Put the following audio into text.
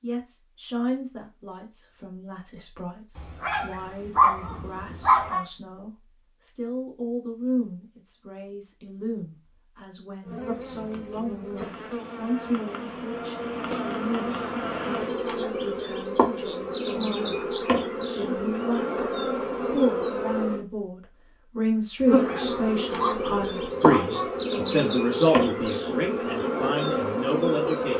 Yet shines that light from lattice bright, wide over grass or snow, still all the room its rays illume, as when, so long ago, once more rich returns from joy's smile, singing laughter, all round the board, rings through the spacious island. 3. It says the result will be a great and fine and noble education.